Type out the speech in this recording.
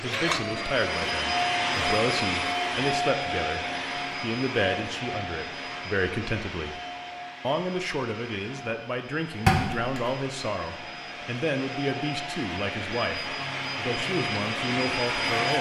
His vixen was tired by then, as well as he, and they slept together, he in the bed and she under it, very contentedly. Long and the short of it is that by drinking he drowned all his sorrow, and then would be a beast too, like his wife, though she was one through no fault of her own.